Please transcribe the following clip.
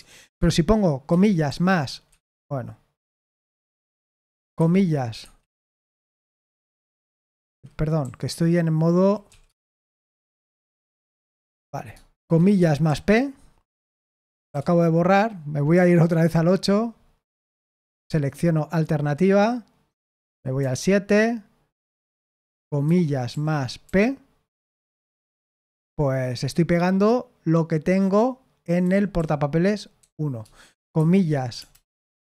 Pero si pongo comillas más, bueno, comillas, perdón, que estoy en modo, vale, comillas más P, lo acabo de borrar, me voy a ir otra vez al 8, selecciono alternativa, me voy al 7, comillas más P, pues estoy pegando lo que tengo en el portapapeles 1, comillas